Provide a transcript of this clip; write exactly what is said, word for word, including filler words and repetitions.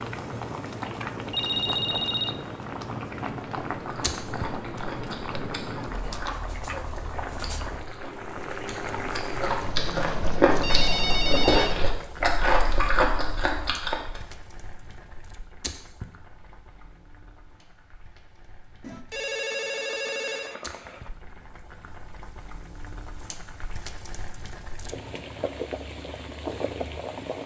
(no speech)